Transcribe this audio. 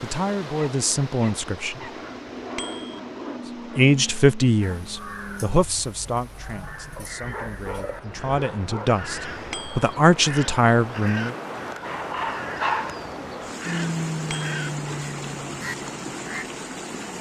The tire bore this simple inscription: aged 50 years. The hoofs of stock tramps had sunk in grave and trod it into dust, but the arch of the tire remained.